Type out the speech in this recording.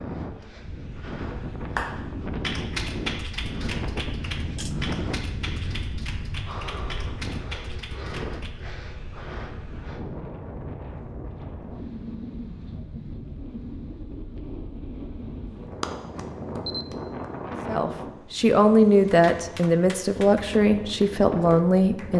She only knew that, in the midst of luxury, she felt lonely